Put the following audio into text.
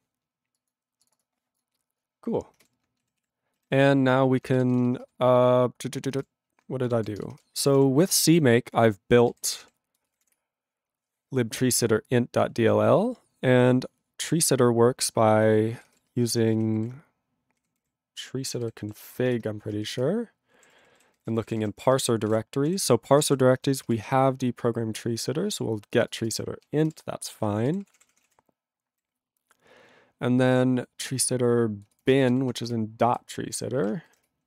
Cool. And now we can, what did I do? So with CMake, I've built libtreesitter int.dll, and treesitter works by using treesitter config, I'm pretty sure, and looking in parser directories. So parser directories, we have deprogrammed treesitter, so we'll get treesitter int, that's fine. And then treesitter bin, which is in .treesitter,